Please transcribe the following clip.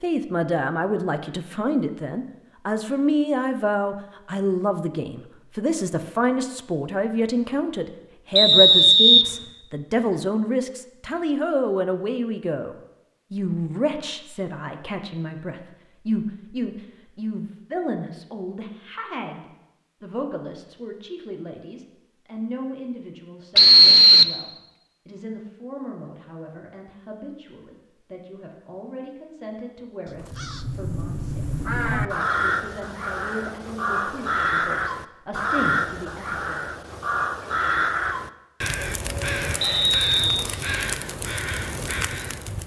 "Faith, madame, I would like you to find it then. As for me, I vow I love the game, for this is the finest sport I have yet encountered. Hairbreadth escapes, the devil's own risks, tally-ho, and away we go." "You wretch," said I, catching my breath. You villainous old hag." The vocalists were chiefly ladies, and no individual sang richly well. It is in the former mode, however, and habitually, that you have already consented to wear it for my sake. My wife is presented by weird and verse, a sting to the episode.